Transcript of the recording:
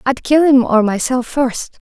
I'd kill him or myself first.